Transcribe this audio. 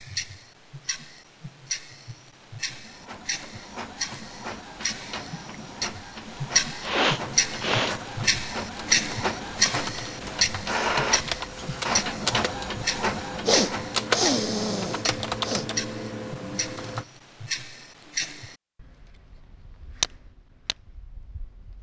(no speech)